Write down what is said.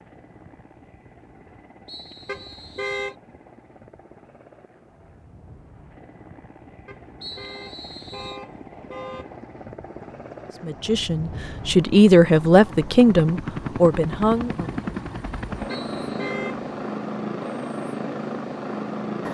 This magician should either have left the kingdom or been hung